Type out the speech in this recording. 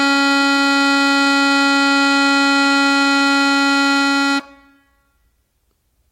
(no speech)